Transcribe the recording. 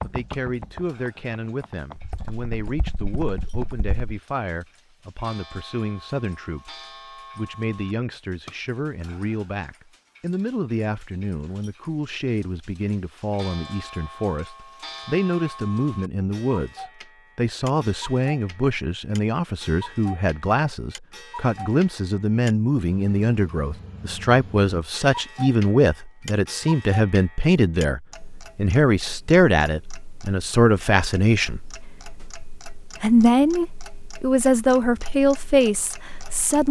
but they carried 2 of their cannon with them, and when they reached the wood, opened a heavy fire upon the pursuing Southern troops, which made the youngsters shiver and reel back. In the middle of the afternoon, when the cool shade was beginning to fall on the eastern forest, they noticed a movement in the woods. They saw the swaying of bushes, and the officers, who had glasses, caught glimpses of the men moving in the undergrowth. The stripe was of such even width that it seemed to have been painted there, and Harry stared at it in a sort of fascination. And then it was as though her pale face suddenly